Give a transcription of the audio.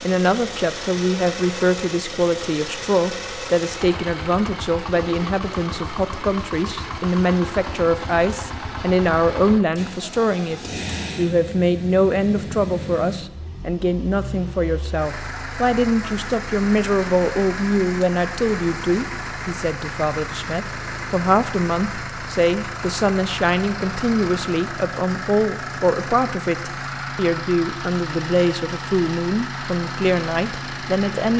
In another chapter we have referred to this quality of straw that is taken advantage of by the inhabitants of hot countries in the manufacture of ice and in our own land for storing it. You have made no end of trouble for us and gained nothing for yourself. Why didn't you stop your miserable old mule when I told you to? He said to Father de Smet. For half the month, say, the sun is shining continuously upon all or a part of it. Here you, under the blaze of a full moon, on a clear night, then at any